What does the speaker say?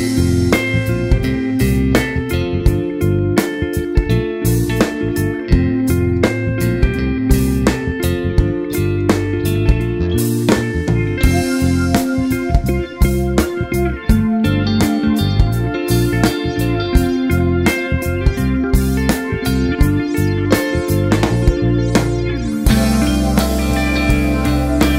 (no speech)